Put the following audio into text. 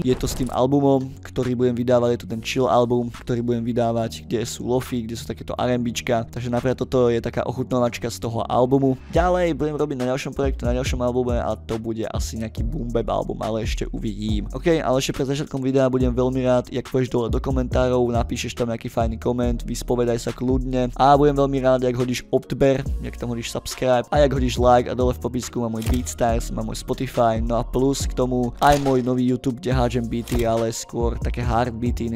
Je to s tým albumom, ktorý budem vydávať, je to ten chill album, ktorý budem vydávať, kde sú lofi, kde sú takéto R&Bčka, takže napríklad toto je taká ochutnávačka z toho albumu. Ďalej budem robiť na ďalšom projekte, na ďalšom albume a to bude asi nejaký boom bap album, ale ešte uvidím. OK, ale ešte pred začiatkom videa budem veľmi rád, jak pôjdeš dole do komentárov, napíšeš tam nejaký fajný koment, vyspovedaj sa kľudne a budem veľmi rád, jak hodíš odber, jak tam hodíš subscribe a jak hodíš like a dole v popisku mám môj BeatStars, mám môj Spotify, no a plus k tomu aj môj nový YouTube, kde hádžem beaty, ale skôr také hard beaty,